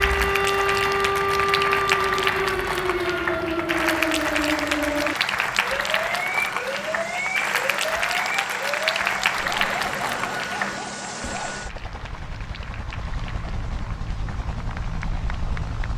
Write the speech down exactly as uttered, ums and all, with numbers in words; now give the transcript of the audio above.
(no speech)